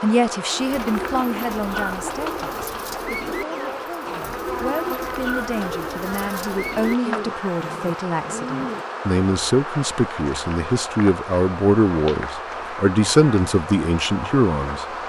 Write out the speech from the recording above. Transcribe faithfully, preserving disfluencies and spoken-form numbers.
And yet if she had been flung headlong down the staircase, where would have been the danger to the man who would only have deplored a fatal accident? Name is so conspicuous in the history of our border wars, our descendants of the ancient Hurons,